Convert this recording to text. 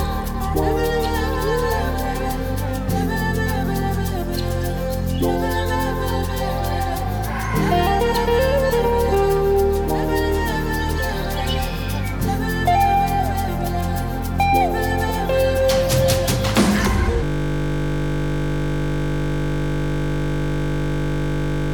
(no speech)